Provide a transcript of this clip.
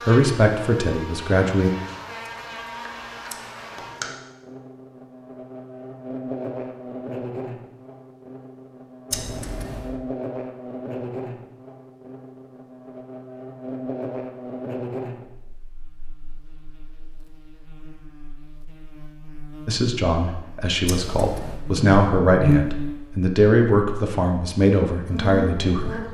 Her respect for Teddy was gradually Mrs. John, as she was called, was now her right hand, and the dairy work of the farm was made over entirely to her.